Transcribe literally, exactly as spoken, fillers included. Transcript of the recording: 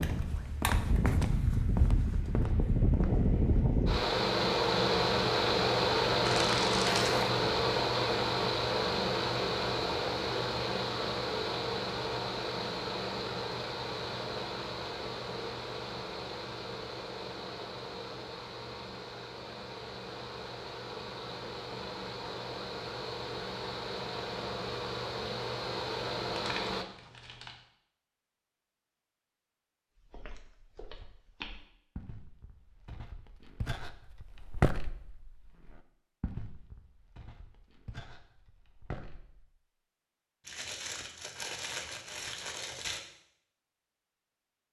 (no speech)